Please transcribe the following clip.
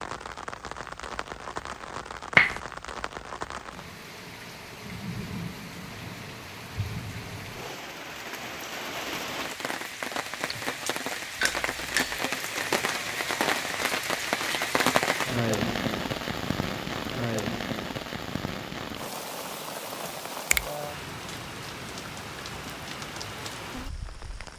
(no speech)